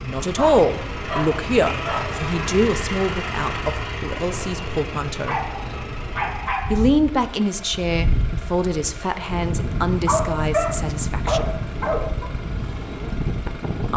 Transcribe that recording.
"Not at all. Look here," for he drew a small book out of Elsie's portmanteau. He leaned back in his chair and folded his fat hands in undisguised satisfaction.